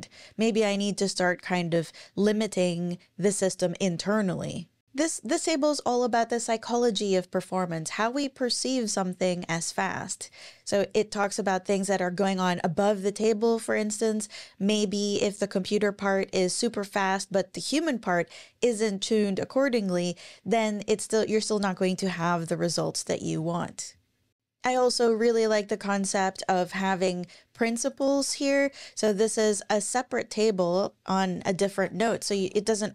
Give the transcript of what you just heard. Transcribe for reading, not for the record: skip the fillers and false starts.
Maybe I need to start kind of limiting the system internally. This table is all about the psychology of performance, how we perceive something as fast. So it talks about things that are going on above the table, for instance. Maybe if the computer part is super fast, but the human part isn't tuned accordingly, then you're still not going to have the results that you want. I also really like the concept of having principles here. So this is a separate table on a different note. So it doesn't